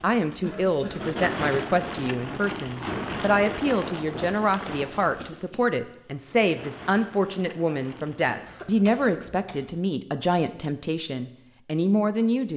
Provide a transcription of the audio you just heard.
I am too ill to present my request to you in person, but I appeal to your generosity of heart to support it and save this unfortunate woman from death. He never expected to meet a giant temptation any more than you do.